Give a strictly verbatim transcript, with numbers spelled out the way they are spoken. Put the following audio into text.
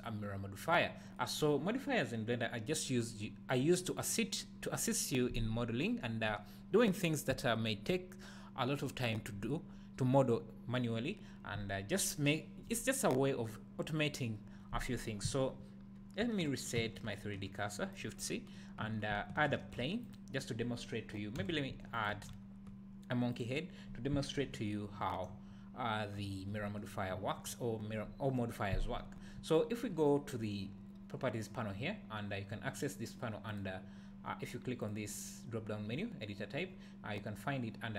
a mirror modifier. Uh, so modifiers in Blender are just used are used to assist to assist you in modeling and uh, doing things that uh, may take a lot of time to do to model manually, and uh, just make it's just a way of automating a few things. So let me reset my three D cursor, Shift C, and uh, add a plane just to demonstrate to you. Maybe let me add a monkey head to demonstrate to you how uh, the mirror modifier works, or mirror or modifiers work. So if we go to the properties panel here, and uh, you can access this panel under uh, if you click on this drop down menu, editor type, uh, you can find it under